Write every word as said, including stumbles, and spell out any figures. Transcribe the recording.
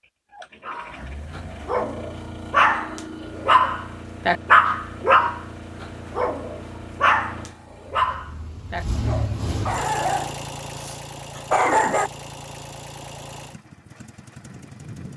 Back. Back.